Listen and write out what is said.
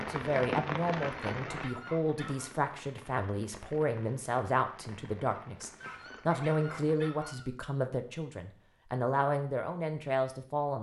It's a very abnormal thing to behold these fractured families pouring themselves out into the darkness, not knowing clearly what has become of their children, and allowing their own entrails to fall on